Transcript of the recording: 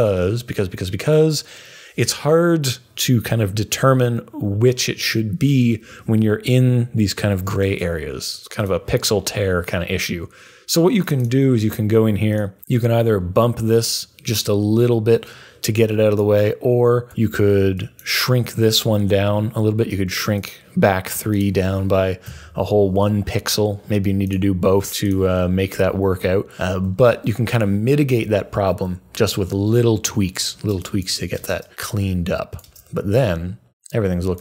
because it's hard to kind of determine which it should be when you're in these kind of gray areas. It's kind of a pixel tear kind of issue. So what you can do is you can go in here, you can either bump this just a little bit to get it out of the way, or you could shrink this one down a little bit. You could shrink back 3 down by a whole 1 pixel. Maybe you need to do both to make that work out. But you can kind of mitigate that problem just with little tweaks to get that cleaned up. But then everything's looking